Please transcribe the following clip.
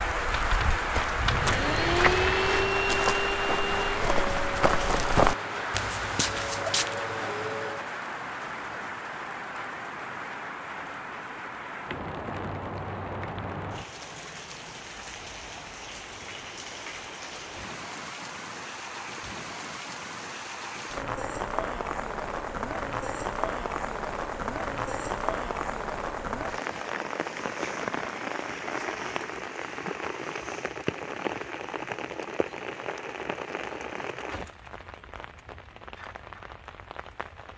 (no speech)